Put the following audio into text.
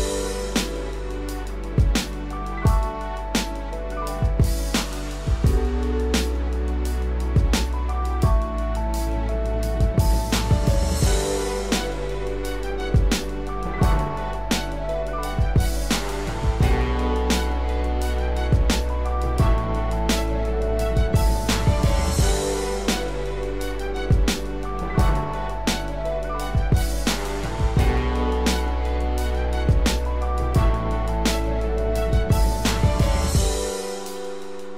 (no speech)